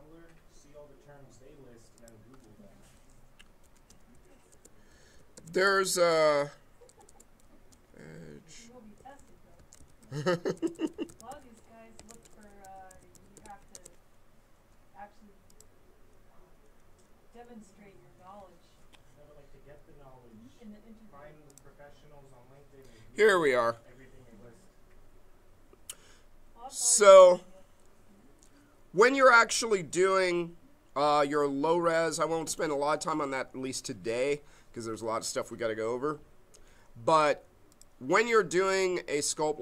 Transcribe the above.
see all the terms they list, and then Google them. There's Edge. You will be tested, though. A lot of these guys look for you have to actually demonstrate your knowledge. No, like to get the knowledge. In the interview. Find the professionals on LinkedIn. Here we are. Everything they list. So, when you're actually doing your low res, I won't spend a lot of time on that, at least today, because there's a lot of stuff we got to go over. But when you're doing a sculpt